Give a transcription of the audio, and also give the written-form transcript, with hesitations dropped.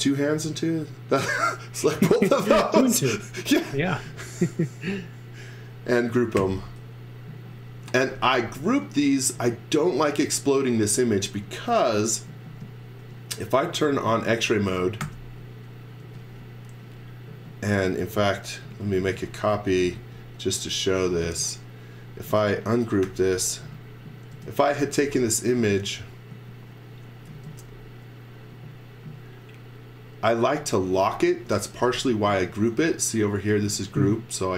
2 hands and 2. It's like both of those. Yeah. And group them. And I group these. I don't like exploding this image because if I turn on X-ray mode, and in fact, let me make a copy just to show this. If I ungroup this, if I had taken this image, I like to lock it. That's partially why I group it. See over here, this is group, so